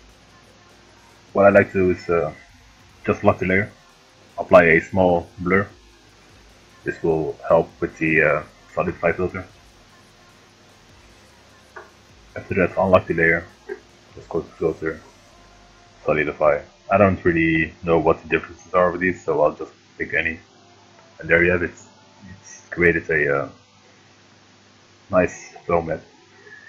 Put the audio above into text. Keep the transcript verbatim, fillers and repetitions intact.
what I like to do is uh, just lock the layer, apply a small blur. This will help with the uh, solidify filter. After that, unlock the layer, just go to filter, solidify. I don't really know what the differences are with these, so I'll just pick any. And there you have it. It's created a uh, nice film matte.